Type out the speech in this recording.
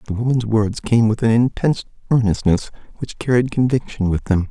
The woman's words came with an intense earnestness which carried conviction with them.